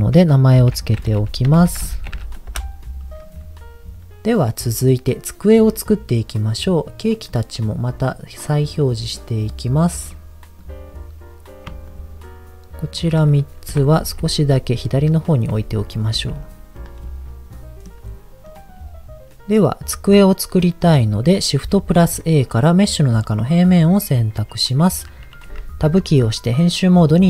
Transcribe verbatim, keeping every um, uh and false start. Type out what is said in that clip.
ので名前を付けておきます。では続いて机を作っていきましょう。ケーキたちもまた再表示していきます。こちらみっつは少しだけ左の方に置いておきましょう。では机を作りたいので シフトプラス エー からメッシュの中の平面を選択します。タブキーを押して編集モードに